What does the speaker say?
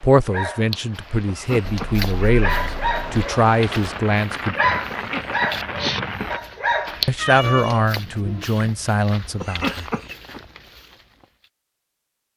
Porthos ventured to put his head between the railings to try if his glance could stretched out her arm to enjoin silence about her.